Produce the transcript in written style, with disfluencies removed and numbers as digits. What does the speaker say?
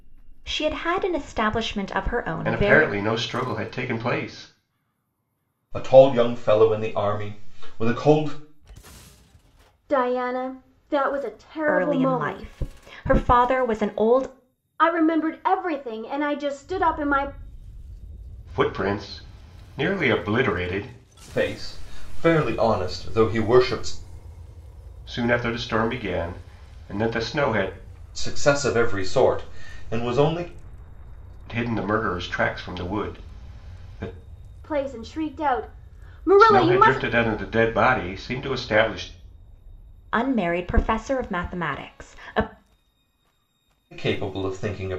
She had had an establishment of her own. And apparently no struggle had taken place. A tall young fellow in the army, with a cold... Diana, that was a terrible moment. Early in life. Her father was an old... I remembered everything, and I just stood up in my... Footprints, nearly obliterated. Face, fairly honest, though he worshipped... Soon after the storm began, and that the snow had... Success of every sort, and was only... hidden the murderer's tracks from the wood. The place and shrieked out, Marilla, you must... Snow had drifted under the dead body, seemed to establish... Unmarried professor of mathematics, capable of thinking of